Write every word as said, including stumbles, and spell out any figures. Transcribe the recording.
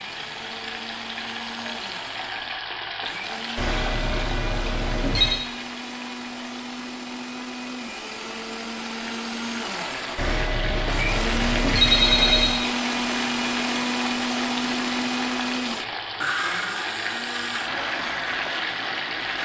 (no speech)